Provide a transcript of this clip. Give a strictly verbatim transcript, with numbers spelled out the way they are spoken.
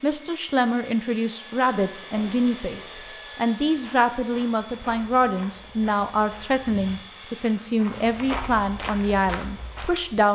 Mister Schlemmer introduced rabbits and guinea pigs, and these rapidly multiplying rodents now are threatening to consume every plant on the island, pushed down